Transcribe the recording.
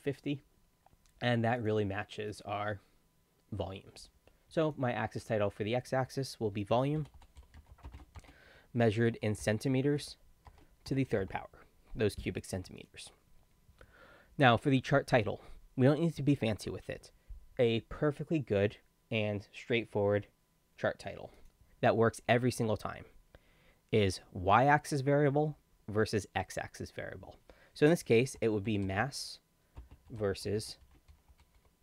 50, and that really matches our volumes. So my axis title for the x-axis will be volume, measured in centimeters to the third power, those cubic centimeters. Now for the chart title, we don't need to be fancy with it. A perfectly good and straightforward chart title that works every single time is y-axis variable versus x-axis variable. So in this case, it would be mass versus